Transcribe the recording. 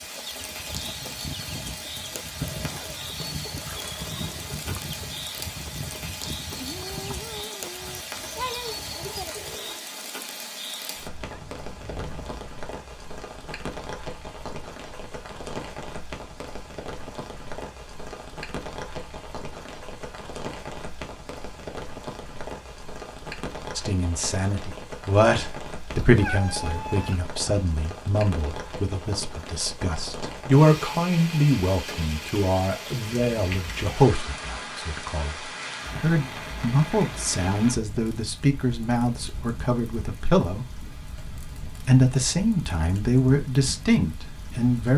Insanity. What? The Privy Councillor, waking up suddenly, mumbled with a lisp of disgust. You are kindly welcome to our Vale of Jehoshaphat, said Cole. Heard muffled sounds as though the speakers' mouths were covered with a pillow, and at the same time they were distinct and very